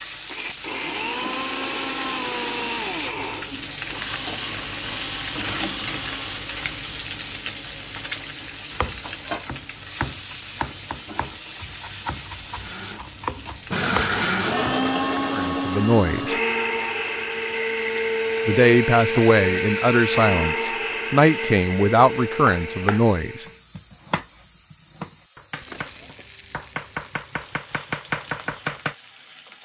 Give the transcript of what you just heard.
The noise. The day passed away in utter silence. Night came without recurrence of the noise.